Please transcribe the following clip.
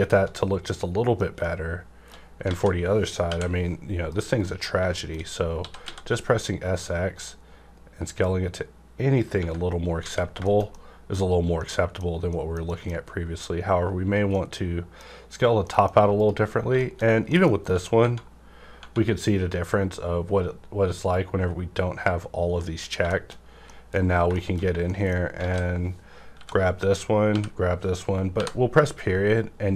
get that to look just a little bit better. And for the other side, I mean, you know, this thing's a tragedy. So just pressing SX and scaling it to anything a little more acceptable is a little more acceptable than what we were looking at previously. However, we may want to scale the top out a little differently. And even with this one, we could see the difference of what it's like whenever we don't have all of these checked. And now we can get in here and grab this one, but we'll press period, and